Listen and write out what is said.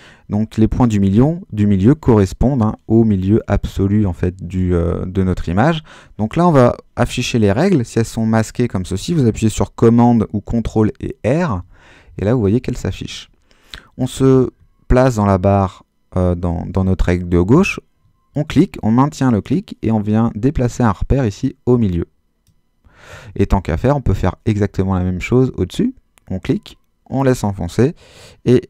Donc les points du milieu correspondent au milieu absolu en fait de notre image. Donc là on va afficher les règles. Si elles sont masquées comme ceci, vous appuyez sur commande ou CTRL et R. Et là vous voyez qu'elles s'affichent. On se place dans la barre dans notre règle de gauche. On clique, on maintient le clic et on vient déplacer un repère ici au milieu. Et tant qu'à faire, on peut faire exactement la même chose au-dessus. On clique, on laisse enfoncer et